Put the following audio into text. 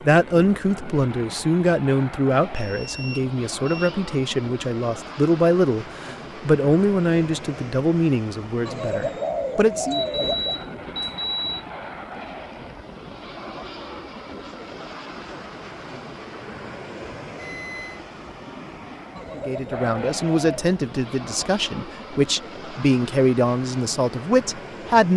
That uncouth blunder soon got known throughout Paris and gave me a sort of reputation which I lost little by little, but only when I understood the double meanings of words better. But it seemed... gated around us and was attentive to the discussion, which, being carried on in the salt of wit, had